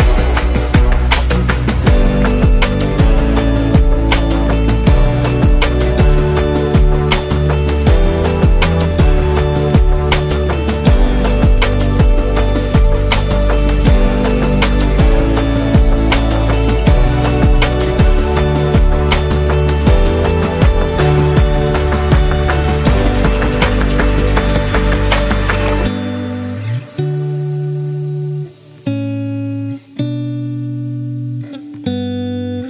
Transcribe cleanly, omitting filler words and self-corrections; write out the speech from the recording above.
(no speech)